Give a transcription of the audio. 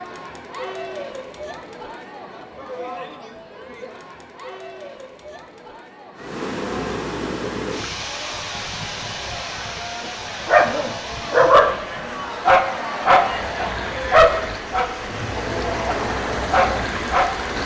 (no speech)